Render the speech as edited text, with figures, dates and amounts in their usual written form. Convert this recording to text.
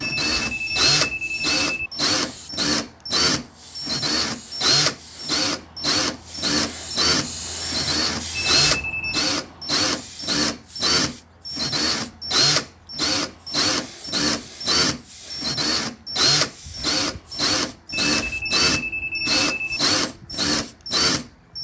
(no speech)